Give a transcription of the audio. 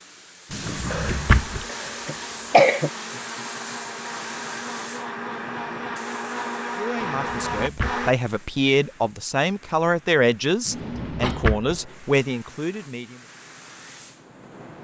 Through a microscope, they have appeared of the same color at their edges and corners where the included medium